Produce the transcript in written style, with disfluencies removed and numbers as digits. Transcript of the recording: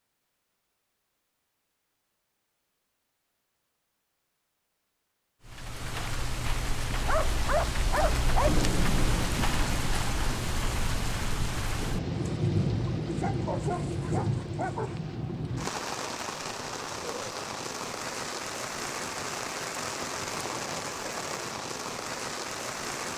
(no speech)